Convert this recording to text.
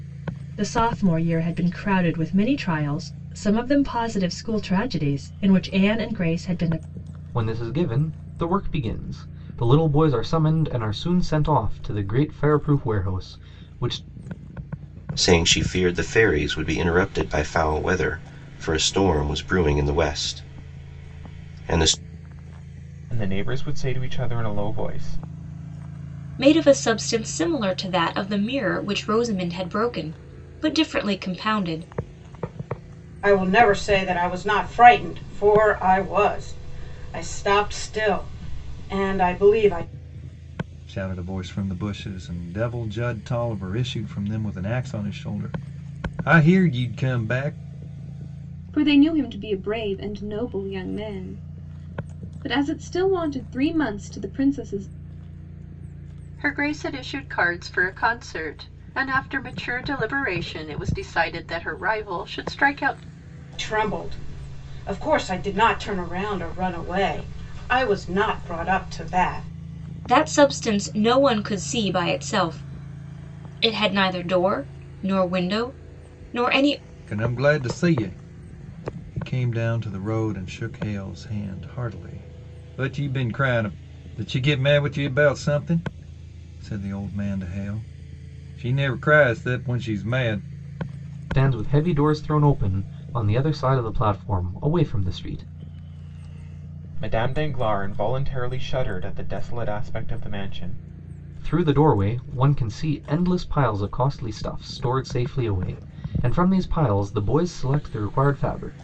The sophomore year had been crowded with many trials, some of them positive school tragedies, in which Anne and Grace had been. When this is given, the work begins. The little boys are summoned and are soon sent off to the great fireproof warehouse, which... saying she feared the fairies would be interrupted by foul weather, for a storm was brewing in the west. And the neighbors would say to each other in a low voice, "Made of a substance similar to that of the mirror which Rosamond had broken, but differently compounded." I will never say that I was not frightened, for I was. I stopped still, and I believe I... shouted a voice from the bushes, and Devil Judd Tolliver issued from them with an axe on his shoulder. "I heard you'd come back." For they knew him to be a brave and noble young man. But as it still wanted 3 months to the princess's... Her Grace had issued cards for a concert, and after mature deliberation it was decided that her rival should strike out. Trembled. Of course I did not turn around or run away. I was not brought up to that. That substance no one could see by itself. It had neither door, nor window, nor any... And I'm glad to see you. He came down to the road and shook Hale's hand heartily. "But you've been crying. Did she get mad with you about something?" said the old man to Hale. "She never cries except when she's mad." Stands with heavy doors thrown open on the other side of the platform, away from the street. Madame Danglars involuntarily shuddered at the desolate aspect of the mansion. Through the doorway one can see endless piles of costly stuffs stored safely away, and from these piles the boys select the required fabric.